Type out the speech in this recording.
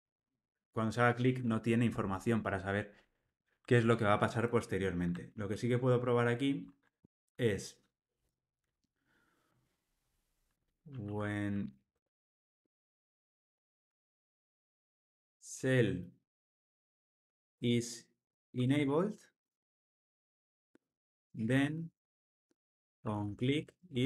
Cuando se haga clic no tiene información para saber qué es lo que va a pasar posteriormente. Lo que sí que puedo probar aquí es when cell is enabled, then on click